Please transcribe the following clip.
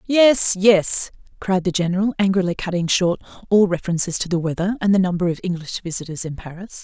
"Yes, yes," cried the General, angrily cutting short all references to the weather and the number of English visitors in Paris.